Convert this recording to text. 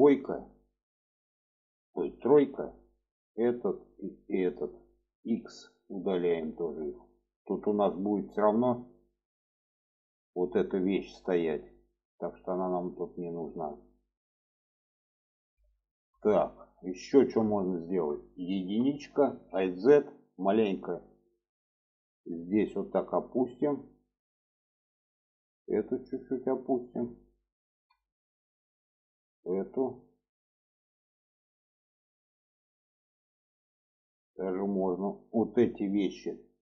двойка, то есть тройка, этот и этот. X удаляем тоже их. Тут у нас будет все равно вот эта вещь стоять. Так что она нам тут не нужна. Так, еще что можно сделать? Единичка, Alt-Z, маленько здесь вот так опустим. Эту чуть-чуть опустим. Эту. Даже можно вот эти вещи